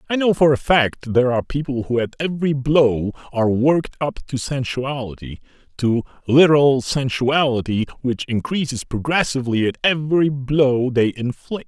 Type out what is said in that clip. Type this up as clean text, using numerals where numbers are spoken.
I know for a fact there are people who at every blow are worked up to sensuality, to literal sensuality, which increases progressively at every blow they inflict.